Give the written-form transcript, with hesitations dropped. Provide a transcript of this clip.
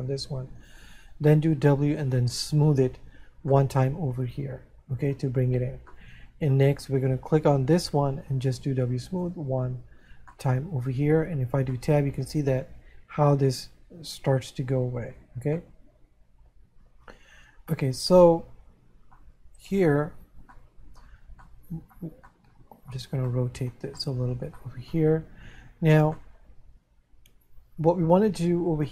on this one. Then do W and then smooth it one time over here, okay, to bring it in. And next we're going to click on this one and just do W smooth one time over here. And if I do tab, you can see that how this starts to go away. Okay, so here I'm just going to rotate this a little bit over here. Now what we want to do over